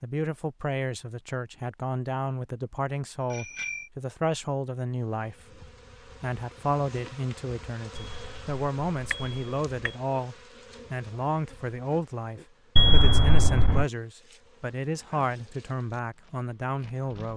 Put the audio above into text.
The beautiful prayers of the Church had gone down with the departing soul to the threshold of the new life, and had followed it into eternity. There were moments when he loathed it all, and longed for the old life with its innocent pleasures, but it is hard to turn back on the downhill road.